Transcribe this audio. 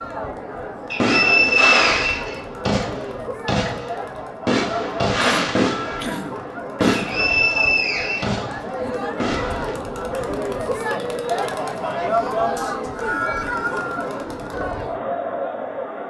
(no speech)